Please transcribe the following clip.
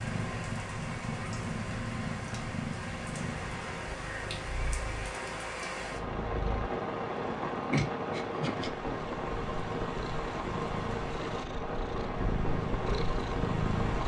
(no speech)